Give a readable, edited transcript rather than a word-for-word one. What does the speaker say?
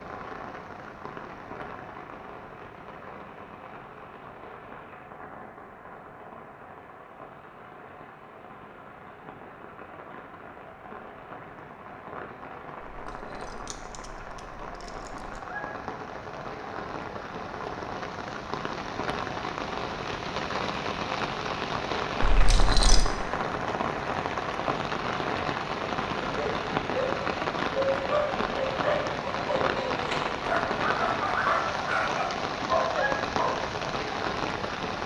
(no speech)